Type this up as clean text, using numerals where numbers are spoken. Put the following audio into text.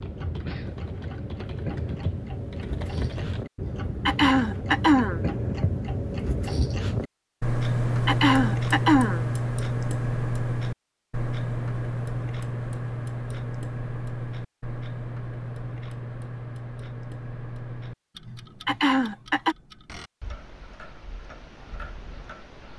(no speech)